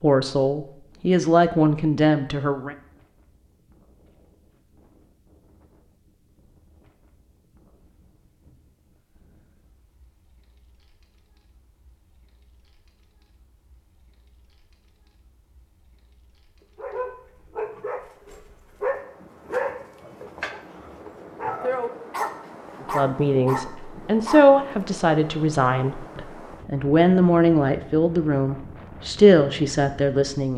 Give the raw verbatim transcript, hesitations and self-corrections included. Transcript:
Poor soul, he is like one condemned to her ring. Club meetings, and so have decided to resign. And when the morning light filled the room, still she sat there listening